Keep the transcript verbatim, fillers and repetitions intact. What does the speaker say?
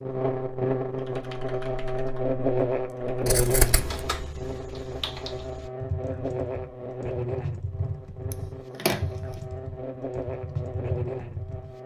(no speech)